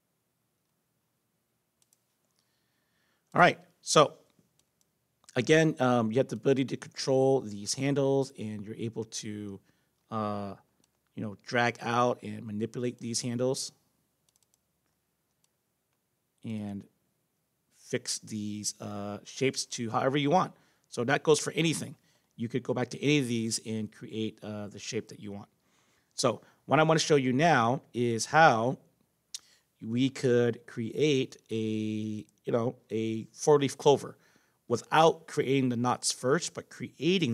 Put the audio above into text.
All right, so again, you have the ability to control these handles, and you're able to, drag out and manipulate these handles and fix these shapes to however you want. So that goes for anything. You could go back to any of these and create the shape that you want. So what I want to show you now is how we could create a 4-leaf clover without creating the knots first, but creating